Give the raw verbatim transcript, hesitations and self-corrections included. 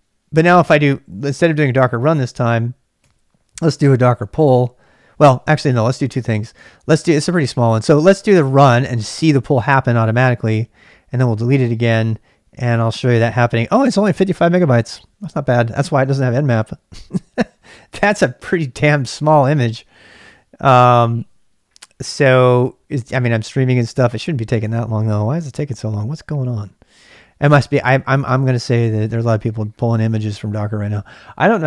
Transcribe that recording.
But now if I do, instead of doing a Docker run this time, let's do a Docker pull. Well, actually, no, let's do two things. Let's do, it's a pretty small one. So let's do the run and see the pull happen automatically. And then we'll delete it again. And I'll show you that happening. Oh, it's only fifty-five megabytes. That's not bad. That's why it doesn't have Nmap. That's a pretty damn small image. Um, so, I mean, I'm streaming and stuff. It shouldn't be taking that long, though. Why is it taking so long? What's going on? It must be, I, I'm, I'm going to say that there's a lot of people pulling images from Docker right now. I don't know.